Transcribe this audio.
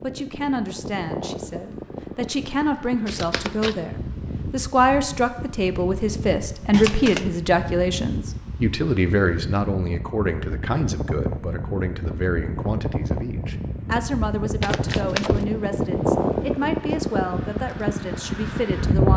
"But you can understand," she said, "that she cannot bring herself to go there." The squire struck the table with his fist, and repeated his ejaculations. "Utility varies not only according to the kinds of good, but according to the varying quantities of each." As her mother was about to go into a new residence, it might be as well that that residence should be fitted to the